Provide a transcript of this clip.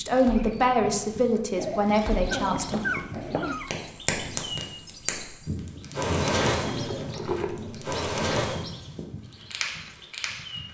only the barest civilities whenever they chanced to.